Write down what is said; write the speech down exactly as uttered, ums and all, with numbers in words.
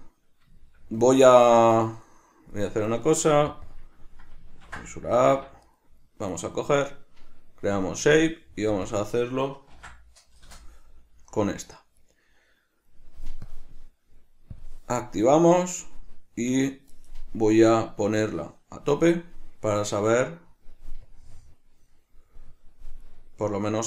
Voy a... Voy a hacer una cosa. App. Vamos a coger. Creamos shape y vamos a hacerlo con esta. Activamos y voy a ponerla a tope para saber por lo menos